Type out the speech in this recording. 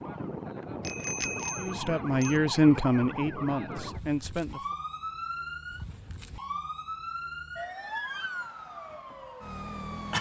Used up my year's income in 8 months and spent the...